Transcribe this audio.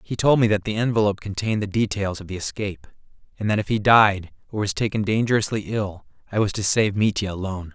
He told me that the envelope contained the details of the escape, and that if he died or was taken dangerously ill, I was to save Mitya alone.